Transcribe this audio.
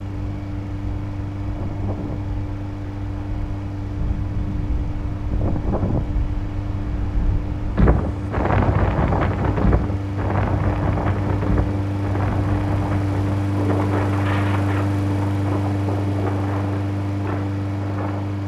(no speech)